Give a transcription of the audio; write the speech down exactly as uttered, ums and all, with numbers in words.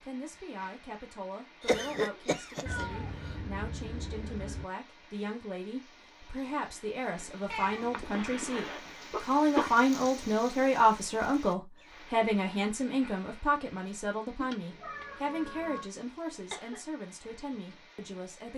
Can this be I, Capitola, the little outcast of the city, now changed into Miss Black, the young lady, perhaps the heiress of a fine old country seat, calling a fine old military officer uncle, having a handsome income of pocket money settled upon me, having carriages and horses and servants to attend me, at the